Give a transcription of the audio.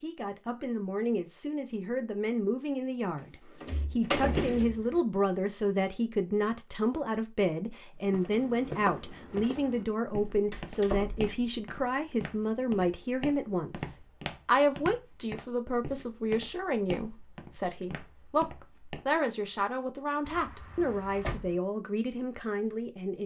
He got up in the morning as soon as he heard the men moving in the yard. He tucked in his little brother so that he could not tumble out of bed, and then went out, leaving the door open so that if he should cry his mother might hear him at once. "I have waked you for the purpose of reassuring you," said he. "Look, there is your shadow with the round hat." When arrived they all greeted him kindly, and